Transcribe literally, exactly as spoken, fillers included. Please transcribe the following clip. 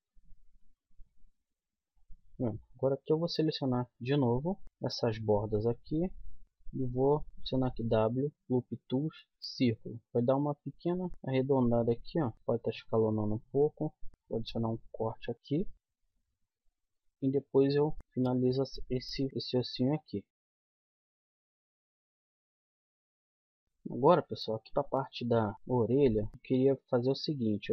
Bom, agora aqui eu vou selecionar de novo essas bordas aqui e vou selecionar aqui W, Loop Tools, Círculo. Vai dar uma pequena arredondada aqui, ó. Pode estar escalonando um pouco. Vou adicionar um corte aqui e depois eu finalizo esse, esse ossinho aqui. Agora, pessoal, aqui para a parte da orelha, eu queria fazer o seguinte: